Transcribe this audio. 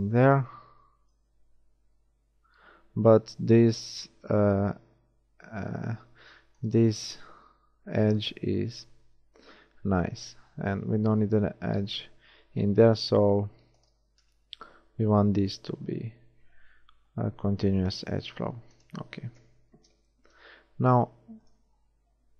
there, but this edge is nice and we don't need an edge in there, so we want this to be a continuous edge flow. Okay, now